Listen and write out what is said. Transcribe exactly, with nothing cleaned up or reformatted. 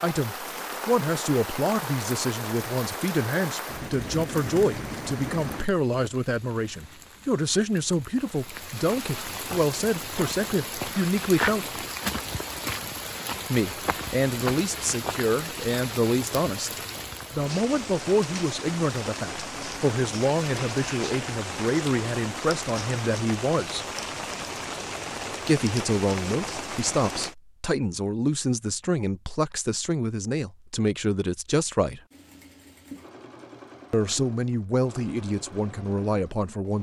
Item. One has to applaud these decisions with one's feet and hands, to jump for joy, to become paralyzed with admiration. Your decision is so beautiful, delicate, well said, perceptive, uniquely felt. Me. And the least secure, and the least honest. The moment before he was ignorant of the fact, for his long and habitual aching of bravery had impressed on him that he was. If he hits a wrong note, he stops, tightens or loosens the string and plucks the string with his nail to make sure that it's just right. There are so many wealthy idiots one can rely upon for one